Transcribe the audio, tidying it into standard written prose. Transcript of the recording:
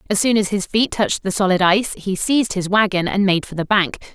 As soon as his feet touched the solid ice, he seized his wagon and made for the bank,